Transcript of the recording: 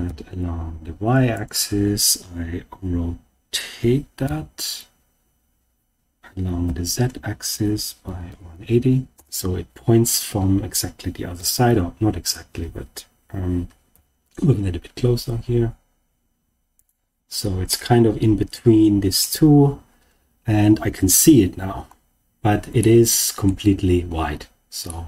And along the y-axis, I rotate that along the z-axis by 180. So it points from exactly the other side, or not exactly, but moving it a bit closer here. So it's kind of in between these two, and I can see it now, but it is completely white. So